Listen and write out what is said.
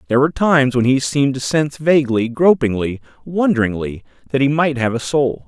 There were times when he seemed to sense vaguely, gropingly, wonderingly, that he might have a soul.